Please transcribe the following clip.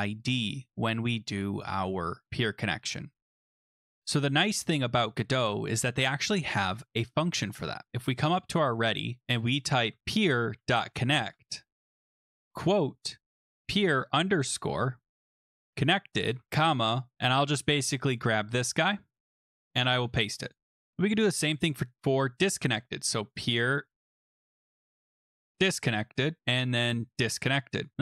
ID when we do our peer connection. So the nice thing about Godot is that they actually have a function for that. If we come up to our ready and we type peer.connect, quote, peer _ connected, comma, and I'll just basically grab this guy and I will paste it. We can do the same thing for disconnected. So peer disconnected and then disconnected.